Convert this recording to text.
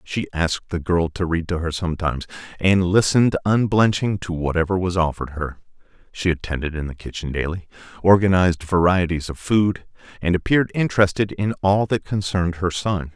She asked the girl to read to her sometimes, and listened unblenching to whatever was offered her. She attended in the kitchen daily, organized varieties of food, and appeared interested in all that concerned her son.